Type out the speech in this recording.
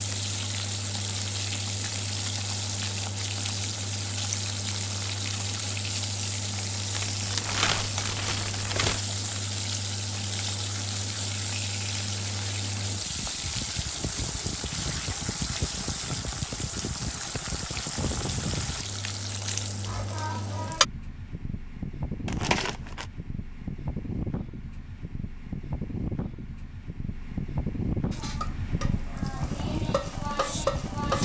(no speech)